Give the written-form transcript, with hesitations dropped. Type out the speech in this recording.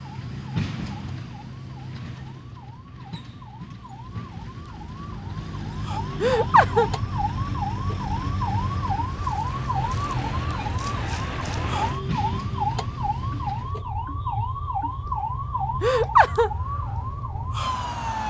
(no speech)